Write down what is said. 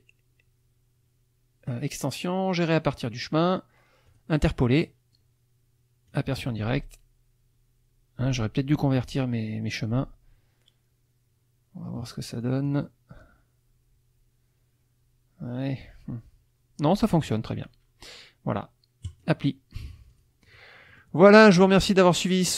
extension, gérer à partir du chemin, interpoler, aperçu en direct. Hein, j'aurais peut-être dû convertir mes chemins. On va voir ce que ça donne. Ouais. Non, ça fonctionne très bien. Voilà. Appli. Voilà, je vous remercie d'avoir suivi